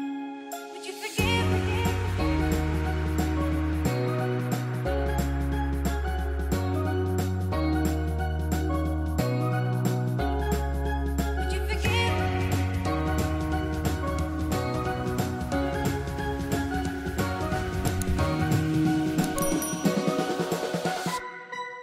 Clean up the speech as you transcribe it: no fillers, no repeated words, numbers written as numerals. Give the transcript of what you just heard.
(no speech)